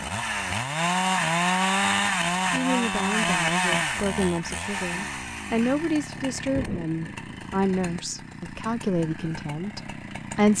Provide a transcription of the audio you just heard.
Even the barn dogs are working obsessively, and nobody's to disturb them. I'm nurse, with calculated contempt, and